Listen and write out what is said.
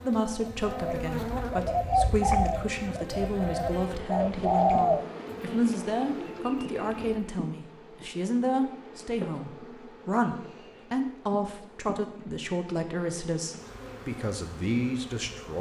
The master choked up again, but squeezing the cushion of the table in his gloved hand, he went on. If Liz is there, come to the arcade and tell me. If she isn't there, stay home. Run! And off trotted the short-legged Aristides. Because of these destroyed